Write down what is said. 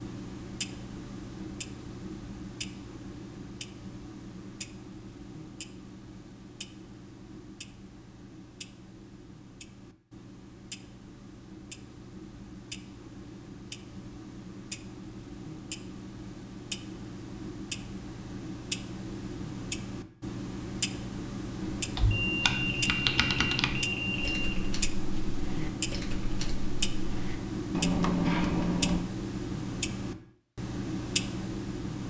(no speech)